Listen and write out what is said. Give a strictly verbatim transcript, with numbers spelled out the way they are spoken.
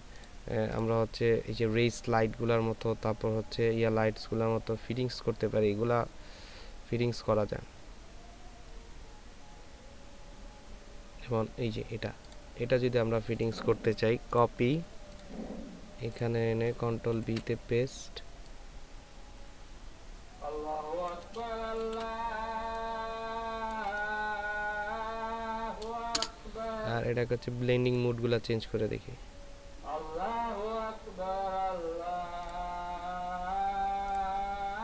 আমরা হচ্ছে এই যে রেস লাইটগুলোর মতো তারপর হচ্ছে ইয়া লাইটসগুলোর মতো ফিটিংস করতে পারি এগুলা ফিটিংস করা যায় যেমন এই যে এটা এটা যদি আমরা ফিটিংস করতে চাই কপি এখানে এনে কন্ট্রোল বি তে পেস্ট আল্লাহু আকবার আল্লাহু আকবার আর এটা হচ্ছে ব্লেন্ডিং মোডগুলো চেঞ্জ করে দেখি আল্লাহু আকবার আল্লাহ